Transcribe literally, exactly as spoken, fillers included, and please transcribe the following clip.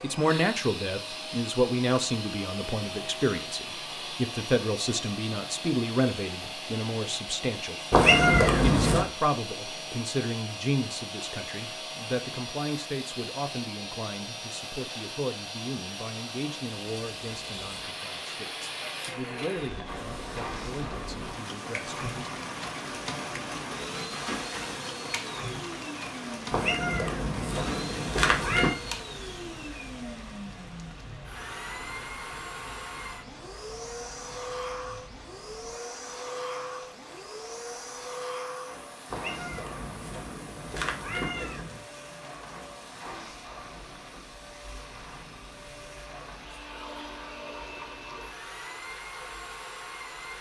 It's more natural death is what we now seem to be on the point of experiencing, if the federal system be not speedily renovated in a more substantial form. It is not probable, considering the genius of this country, that the complying states would often be inclined to support the authority of the Union by engaging in a war against the non-complying states. It would rarely be done that the delinquency would be redressed.